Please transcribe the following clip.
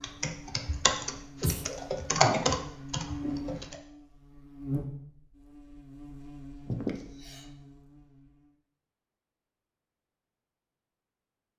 (no speech)